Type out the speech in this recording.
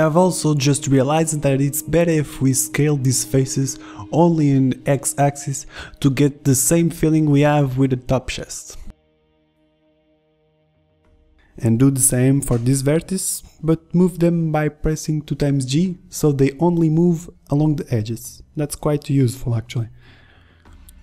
I've also just realized that it's better if we scale these faces only in X-axis to get the same feeling we have with the top chest. And do the same for this vertex, but move them by pressing 2x G, so they only move along the edges. That's quite useful actually.